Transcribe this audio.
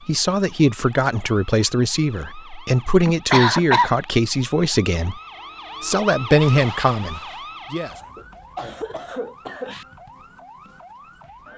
He saw that he had forgotten to replace the receiver, and putting it to his ear caught Casey's voice again. "Sell that Benningham Common." "Yes."